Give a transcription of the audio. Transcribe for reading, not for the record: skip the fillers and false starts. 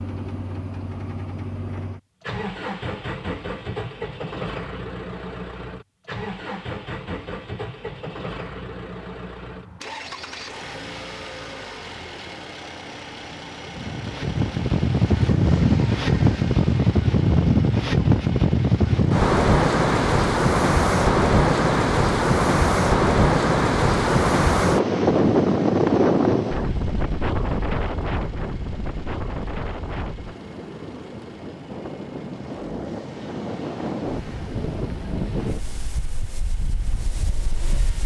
(no speech)